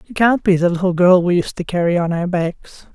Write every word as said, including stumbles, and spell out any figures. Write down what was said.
You can't be the little girl we used to carry on our backs.